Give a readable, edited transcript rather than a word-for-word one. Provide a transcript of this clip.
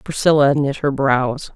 Priscilla knit her brows.